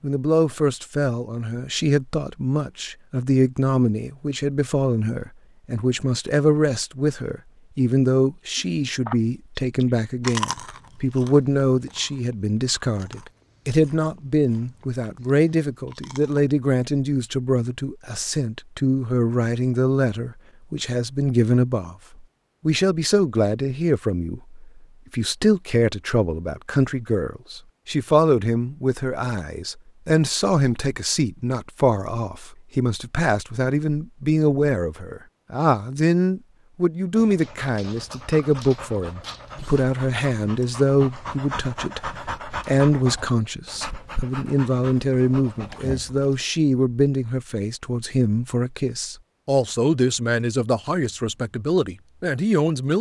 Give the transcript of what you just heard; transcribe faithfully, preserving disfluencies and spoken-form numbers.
When the blow first fell on her, she had thought much of the ignominy which had befallen her, and which must ever rest with her, even though she should be taken back again. People would know that she had been discarded. It had not been without great difficulty that Lady Grant induced her brother to assent to her writing the letter which has been given above. "We shall be so glad to hear from you, if you still care to trouble about country girls." She followed him with her eyes, and saw him take a seat not far off. He must have passed without even being aware of her. "Ah, then would you do me the kindness to take a book for him?" He put out her hand as though he would touch it, and was conscious of an involuntary movement, as though she were bending her face towards him for a kiss. "Also, this man is of the highest respectability, and he owns millions.